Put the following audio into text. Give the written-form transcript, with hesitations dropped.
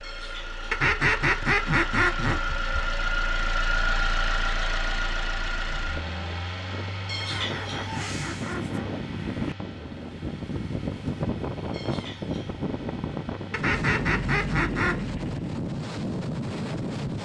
(no speech)